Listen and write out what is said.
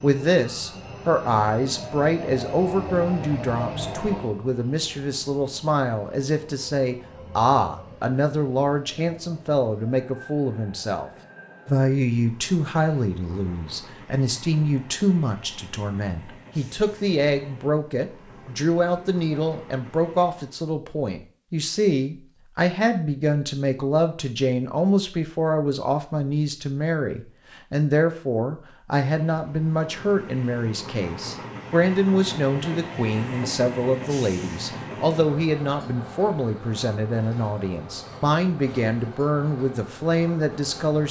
With this, her eyes, bright as overgrown dewdrops, twinkled with a mischievous little smile, as if to say, "Ah, another large, handsome fellow to make a fool of himself! Value you too highly to lose, and esteem you too much to torment." He took the egg, broke it, drew out the needle, and broke off its little point. "You see, I had begun to make love to Jane almost before I was off my knees to Mary, and therefore I had not been much hurt in Mary's case." Brandon was known to the Queen and several of the ladies, although he had not been formally presented at an audience. Mine began to burn with the flame that discolors